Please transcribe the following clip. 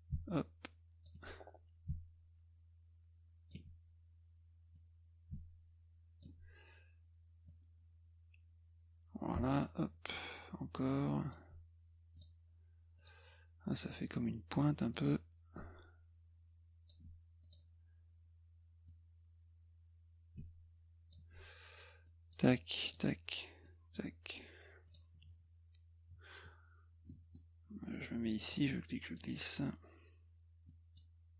Hop. Voilà, hop, encore. Ah, ça fait comme une pointe un peu. Tac, tac, tac. Je me mets ici, je clique, je glisse.